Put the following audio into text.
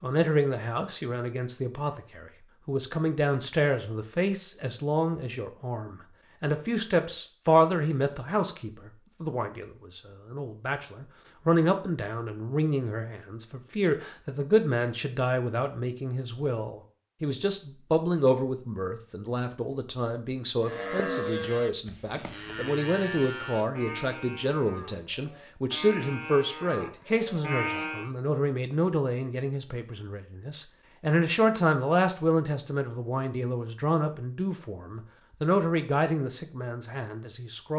On entering the house he ran against the apothecary, who was coming downstairs with a face as long as your arm; and a few steps farther he met the housekeeper (for the wine dealer was an old bachelor) running up and down and wringing her hands, for fear that the good man should die without making his will. He was just bubbling over with mirth, and laughed all the time, being so offensively joyous, in fact, that when he went into a car he attracted general attention, which suited him first rate. The case was an urgent one. The notary made no delay in getting his papers in readiness, and in a short time the last will and testament of the wine dealer was drawn up in due form, the notary guiding the sick man's hand as he scrawled